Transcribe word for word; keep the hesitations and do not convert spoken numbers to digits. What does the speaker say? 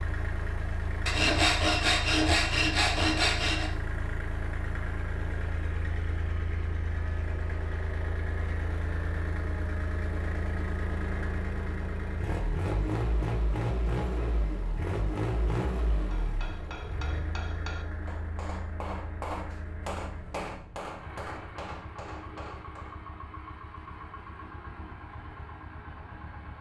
(no speech)